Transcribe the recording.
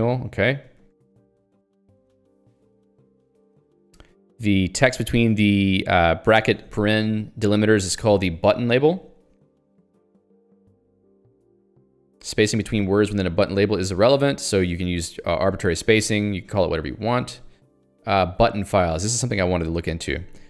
Okay. The text between the bracket paren delimiters is called the button label. Spacing between words within a button label is irrelevant, so you can use arbitrary spacing. You can call it whatever you want. Button files. This is something I wanted to look into.